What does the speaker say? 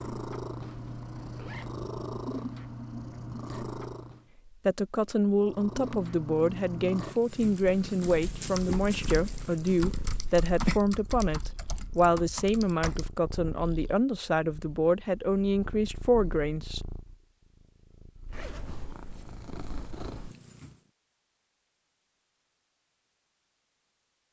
That the cotton wool on top of the board had gained 14 grains in weight from the moisture or dew that had formed upon it, while the same amount of cotton on the underside of the board had only increased 4 grains.